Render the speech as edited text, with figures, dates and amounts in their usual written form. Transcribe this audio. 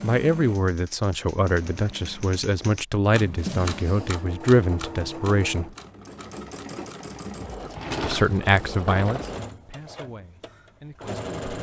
By every word that Sancho uttered, the duchess was as much delighted as Don Quixote was driven to desperation. Certain acts of violence pass away, and the